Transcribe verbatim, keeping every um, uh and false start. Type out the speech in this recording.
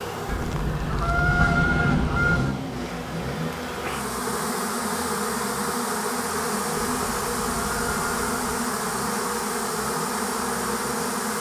(no speech)